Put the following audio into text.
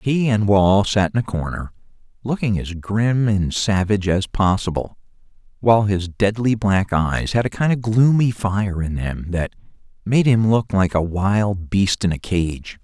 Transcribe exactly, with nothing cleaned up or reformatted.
He and Wall sat in a corner, looking as grim and savage as possible, while his deadly black eyes had a kind of gloomy fire in them that made him look like a wild beast in a cage.